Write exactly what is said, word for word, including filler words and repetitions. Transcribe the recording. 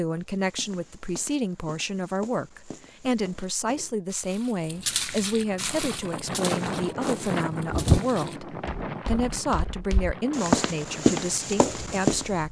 in connection with the preceding portion of our work, and in precisely the same way as we have hitherto explained the other phenomena of the world, and have sought to bring their inmost nature to distinct, abstract,